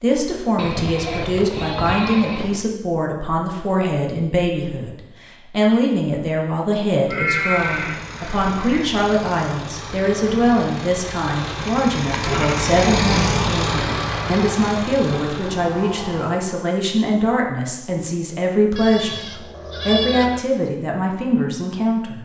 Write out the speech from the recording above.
This deformity is produced by binding a piece of board upon the forehead in babyhood, and leaving it there while the head is growing. Upon Queen Charlotte Islands there is a dwelling of this kind large enough to hold 700 children, and is my feeler with which I reach through isolation and darkness and seize every pleasure, every activity that my fingers encounter.